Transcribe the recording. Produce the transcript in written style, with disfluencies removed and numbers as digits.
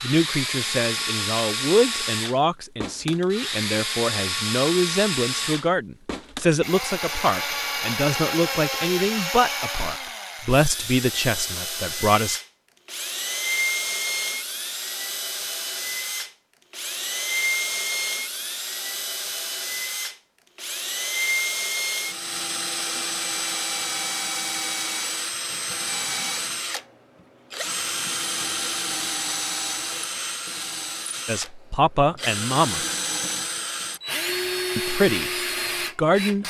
The new creature says it is all woods and rocks and scenery and therefore has no resemblance to a garden. It says it looks like a park and does not look like anything but a park. Blessed be the chestnut that brought us as Papa and Mama. Pretty. Garden